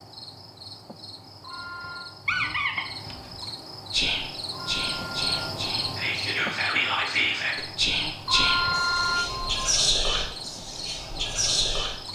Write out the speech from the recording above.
(no speech)